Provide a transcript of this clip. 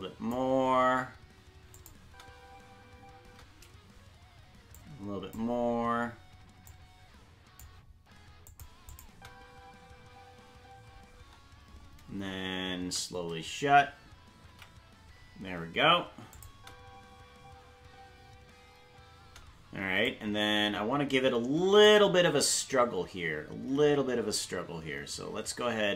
A bit more. A little bit more. And then slowly shut. There we go. Alright, and then I want to give it a little bit of a struggle here. So let's go ahead